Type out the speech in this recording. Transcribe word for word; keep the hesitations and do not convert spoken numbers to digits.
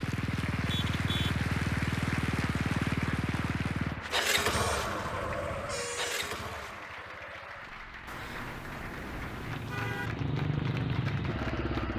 (no speech)